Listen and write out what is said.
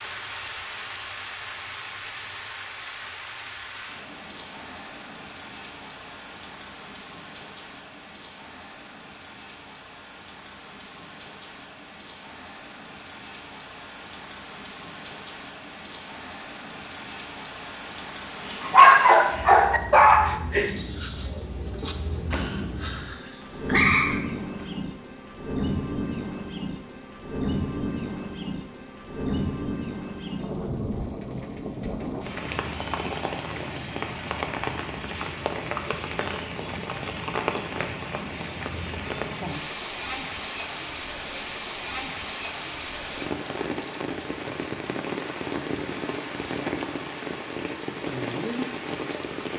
(no speech)